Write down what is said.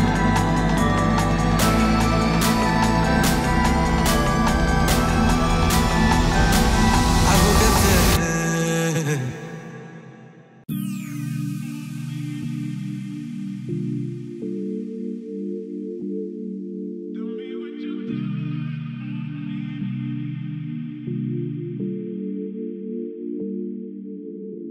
(no speech)